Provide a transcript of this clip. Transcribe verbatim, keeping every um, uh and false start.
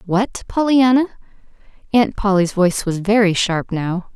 "What, Pollyanna?" Aunt Polly's voice was very sharp now.